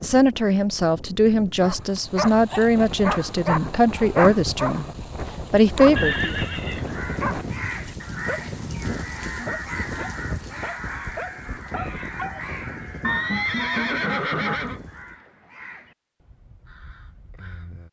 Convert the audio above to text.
The senator himself, to do him justice, was not very much interested in the country or the stream, but he favored